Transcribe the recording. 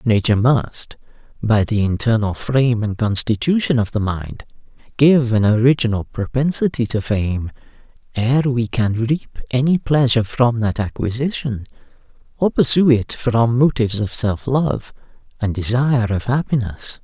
Nature must, by the internal frame and constitution of the mind, give an original propensity to fame, ere we can reap any pleasure from that acquisition, or pursue it from motives of self-love and desire of happiness.